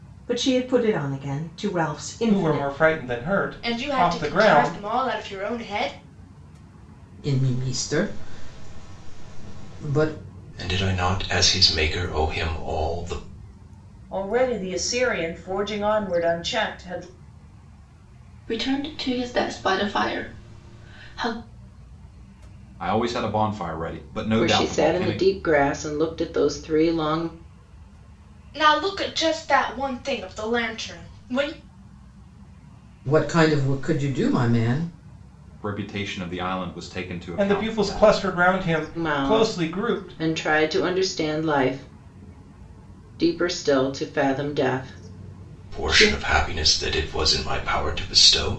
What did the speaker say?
But she had put it on again, to Ralph's infinite... You were more frightened than hurt. And you had to contrive them all out of your own head? In me, meester. But... And did I not, as his maker, owe him all the... Already the Assyrian, forging onward unchecked, had... returned to his desk by the fire. How... I always had a bonfire ready, but no doubt... Where she sat in the deep grass and looked at those 3 long... Now look at just that one thing of the lantern. What kind of work could you do, my man? Reputation of the island was taken to account. And the pupils clustered round him, closely grouped. And tried to understand life. Deeper still to fathom death. Portion of happiness that it was in my power to bestow.